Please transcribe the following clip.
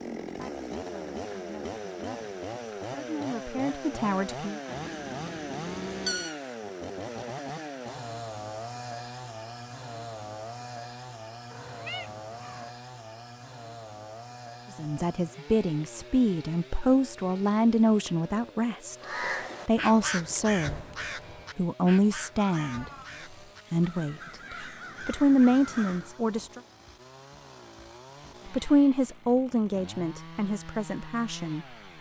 Guardian repaired the tower to at his bidding, speed and post roll land and ocean without rest. They also serve, who only stand and wait. Between the maintenance or destruction, between his old engagement and his present passion,